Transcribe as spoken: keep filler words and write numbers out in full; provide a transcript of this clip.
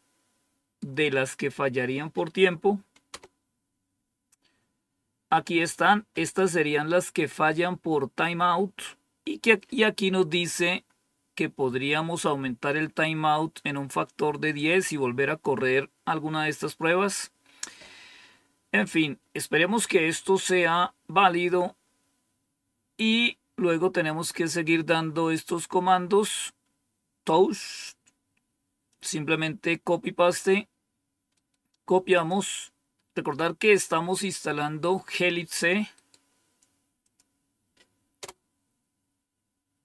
de las que fallarían por tiempo. Aquí están, estas serían las que fallan por timeout y, que, y aquí nos dice que podríamos aumentar el timeout en un factor de diez y volver a correr alguna de estas pruebas. En fin, esperemos que esto sea válido y luego tenemos que seguir dando estos comandos. Toast, simplemente copy paste, copiamos. Recordar que estamos instalando Helix C.